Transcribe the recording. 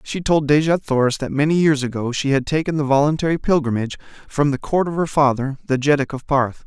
She told Dejah Thoris that many years ago she had taken the voluntary pilgrimage from the court of her father, the Jeddak of Parth.